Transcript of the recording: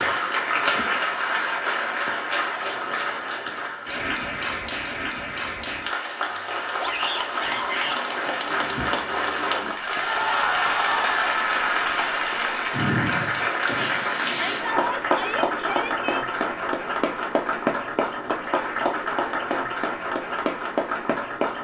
(no speech)